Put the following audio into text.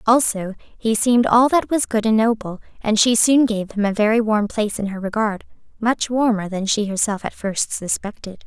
Also, he seemed all that was good and noble, and she soon gave him a very warm place in her regard, much warmer than she herself at first suspected.